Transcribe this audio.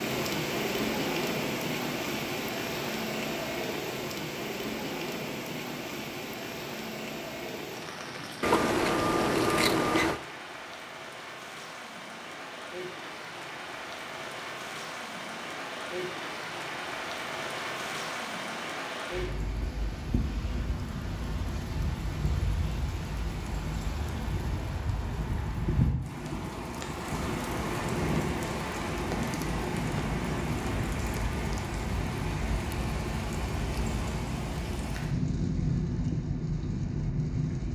(no speech)